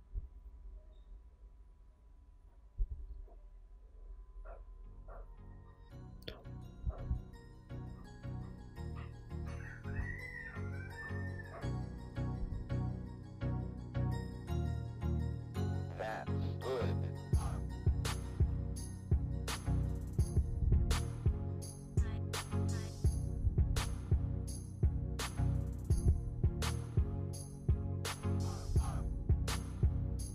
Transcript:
(no speech)